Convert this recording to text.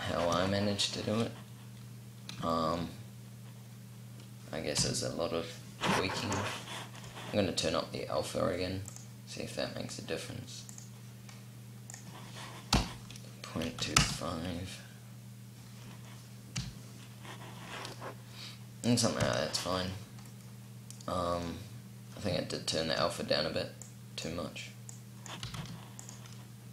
how I managed to do it. I guess there's a lot of tweaking. I'm going to turn up the alpha again, see if that makes a difference. 0.25. And something like that's fine. I think I did turn the alpha down a bit too much.